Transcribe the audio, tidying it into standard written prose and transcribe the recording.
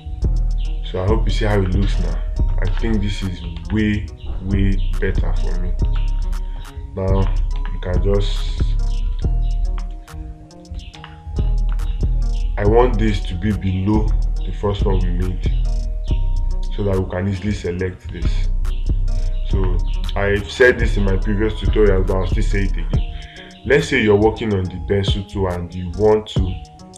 So I hope you see how it looks now. I think this is way better for me. Now you can just, I want this to be below the first one we made so that we can easily select this. So I've said this in my previous tutorial, but I'll still say it again. Let's say you're working on the pencil tool and you want to